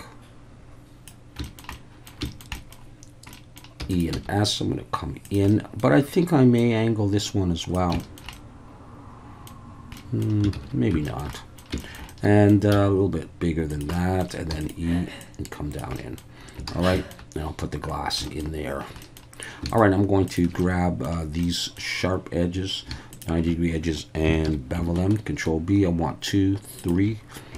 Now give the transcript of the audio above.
E and S. I'm going to come in, but I think I may angle this one as well. Maybe not. And a little bit bigger than that, and then E and come down in. All right, and I'll put the glass in there. All right, I'm going to grab these sharp edges, 90-degree edges, and bevel them. Control B. I want 2, 3,